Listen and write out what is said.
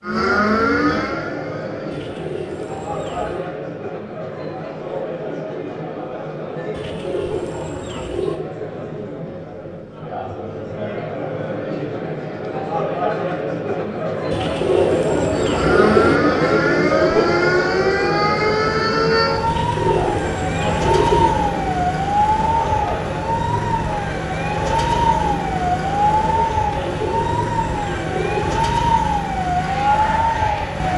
(no speech)